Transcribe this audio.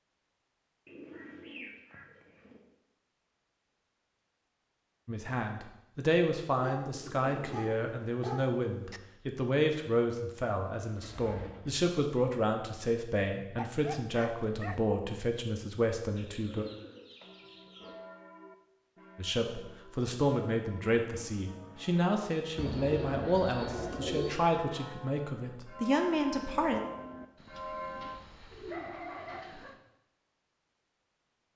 His hand. The day was fine, the sky clear, and there was no wind, yet the waves rose and fell as in a storm. The ship was brought round to Safe Bay, and Fritz and Jack went on board to fetch Mrs. West and the two girls. The ship, for the storm had made them dread the sea. She now said she would lay by all else till she had tried what she could make of it. The young man departed,